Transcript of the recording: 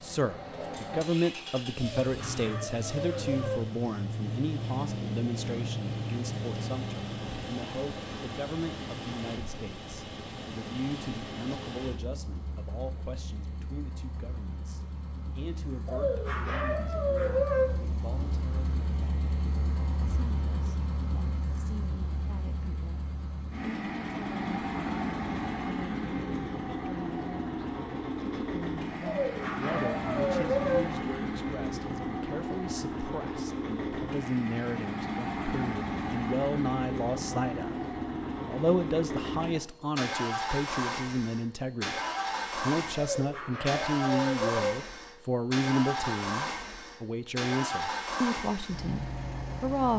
Sir, the government of the Confederate States has hitherto forborne from any hostile demonstration against Fort Sumter, in the hope that the government of the United States, with a view to the amicable adjustment of all questions between the two governments, and to avert the calamities of war, would voluntarily effect a war (see Quiet people. Letter in which his views were expressed has been carefully suppressed in the partisan narratives of that period and well nigh lost sight of, although it does the highest honor to his patriotism and integrity. Colonel Chestnut and Captain Lee will, for a reasonable time, await your answer. With Washington. Hurrah!